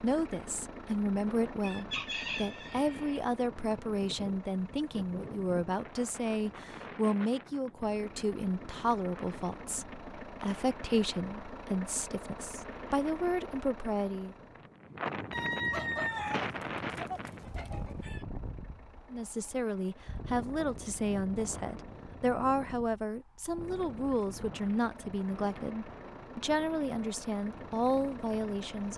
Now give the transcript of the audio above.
Know this, and remember it well, that every other preparation than thinking what you are about to say will make you acquire two intolerable faults: affectation and stiffness. By the word impropriety, necessarily have little to say on this head. There are, however, some little rules which are not to be neglected. Generally understand all violations